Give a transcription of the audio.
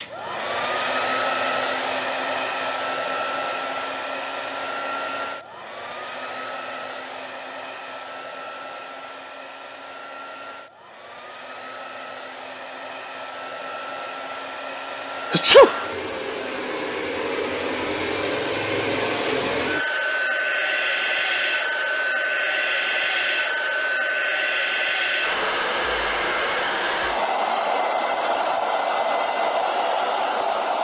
(no speech)